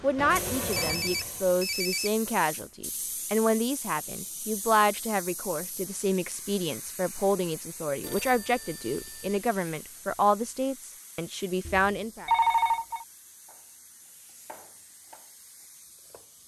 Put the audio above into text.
Would not each of them be exposed to the same casualties? And when these happen, you obliged to have recourse to the same expedients for upholding its authority, which are objected to in a government for all the states, and should be found in practice.